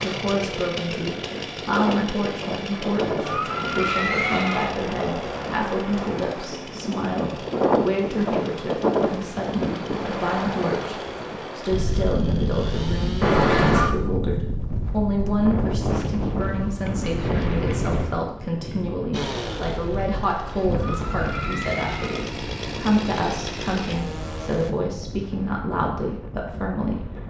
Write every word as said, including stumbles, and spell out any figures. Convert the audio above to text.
The forest broke in two. Following my torch, Captain Cruikshank flung back her head, half opened her lips, smiled, waved her handkerchief, and suddenly, defying torch, stood still in the middle of the room, motionless, bewildered. Only one persistent burning sensation made itself felt continually, like a red-hot coal in his heart, he said afterward. "Come to us, come here," said a voice, speaking not loudly, but firmly.